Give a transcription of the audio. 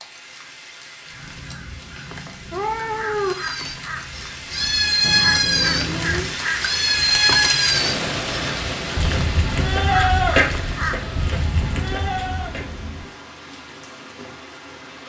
(no speech)